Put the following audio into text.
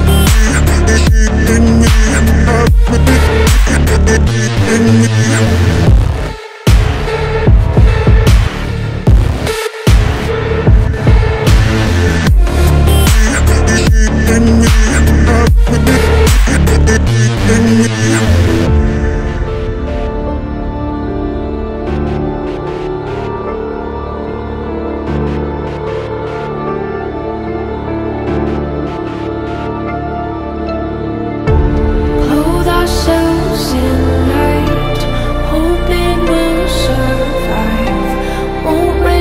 (no speech)